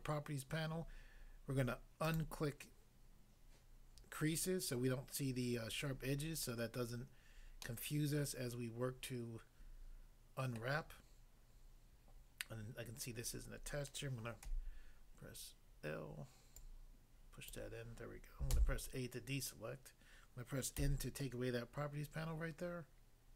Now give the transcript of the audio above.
properties panel. We're going to unclick creases so we don't see the sharp edges, so that doesn't confuse us as we work to unwrap. And I can see this isn't attached here. I'm going to press L, push that in. There we go. I'm going to press A to deselect. I'm going to press N to take away that properties panel right there.